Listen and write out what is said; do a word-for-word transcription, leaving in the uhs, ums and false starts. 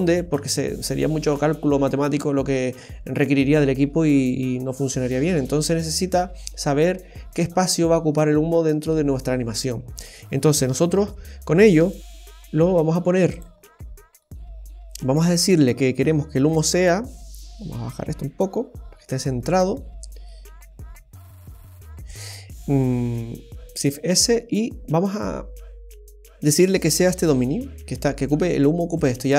porque se, sería mucho cálculo matemático lo que requeriría del equipo y, y no funcionaría bien. Entonces necesita saber qué espacio va a ocupar el humo dentro de nuestra animación. Entonces nosotros con ello lo vamos a poner, vamos a decirle que queremos que el humo sea, vamos a bajar esto un poco, para que esté centrado, mm, Shift S, y vamos a decirle que sea este dominio, que, está, que ocupe, el humo ocupe esto. Ya